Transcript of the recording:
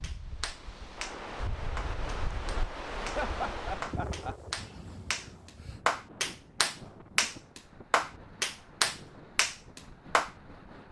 (no speech)